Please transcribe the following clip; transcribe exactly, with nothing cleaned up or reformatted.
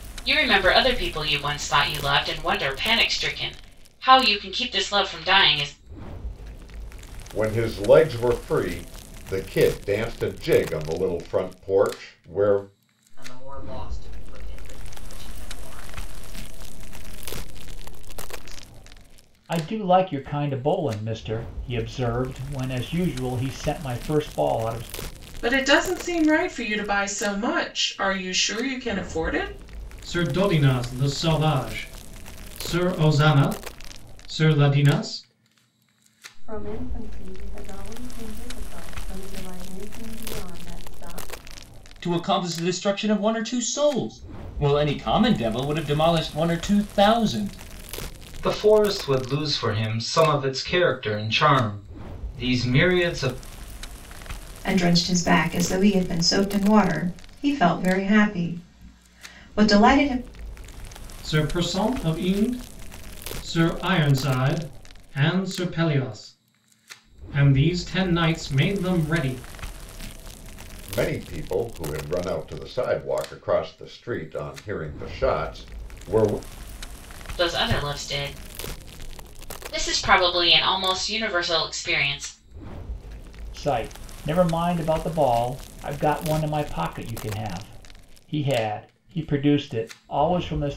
You remember other people you once thought you loved and wonder, panic-stricken, how you can keep this love from dying is... When his legs were free, the kid danced a jig on the little front porch, where... And the more lost to be put in the I do like your kind of bowling, mister, he observed, when as usual he sent my first ball out of... But it doesn't seem right for you to buy so much. Are you sure you can afford it? Sir Dolinas le Sauvage, Sir Ozana, Sir Ladinas. From infancy, it has always been difficult to visualize anything beyond that stop. To accomplish the destruction of one or two souls. Well, any common devil would have demolished one or two thousand. The forest would lose for him some of its character and charm. These myriads of... And drenched his back as though he had been soaked in water. He felt very happy. What delighted him... Sir Persant of Inde, Sir Ironside, and Sir Pelias. And these ten knights made them ready. Many people who had run out to the sidewalk across the street on hearing the shots were... Those other loves did. This is probably an almost universal experience. Sight. Never mind about the ball. I've got one in my pocket you can have. He had. He produced it, always from the